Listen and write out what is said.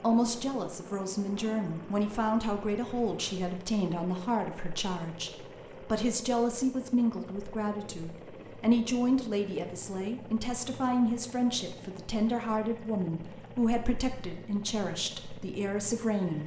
almost jealous of Rosamond Jermyn when he found how great a hold she had obtained on the heart of her charge. But his jealousy was mingled with gratitude, and he joined Lady Eversley in testifying his friendship for the tender-hearted woman who had protected and cherished the heiress of Raynham.